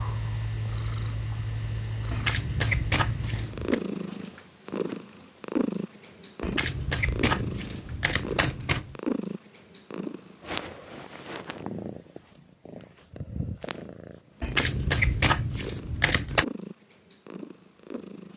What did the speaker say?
(no speech)